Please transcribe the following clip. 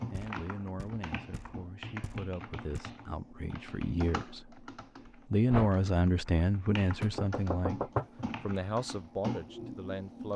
And Leonora would answer, for she put up with this outrage for years. Leonora, as I understand, would answer something like, "From the house of bondage to the land flow."